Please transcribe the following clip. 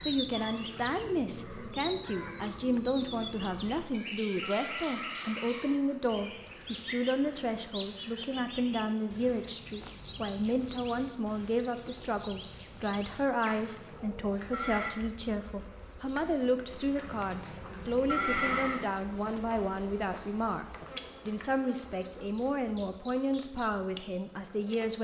So you can understand, miss, can't you, as Jim don't want to have nothing to do with Weston. And opening the door, he stood on the threshold, looking up and down the village street, while Minta once more gave up the struggle, dried her eyes, and told herself to be cheerful. Her mother looked through the cards, slowly putting them down one by one without remark. In some respects a more and more poignant power with him as the years